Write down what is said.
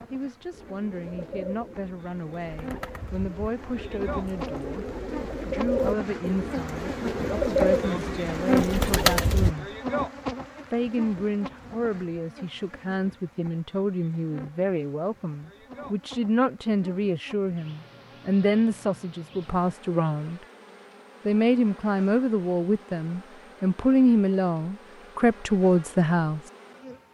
He was just wondering if he had not better run away when the boy pushed open a door, drew Oliver inside, up a broken stairway and into a back room. Fagin grinned horribly as he shook hands with him and told him he was very welcome, which did not tend to reassure him, and then the sausages were passed around. They made him climb over the wall with them, and pulling him along, crept towards the house.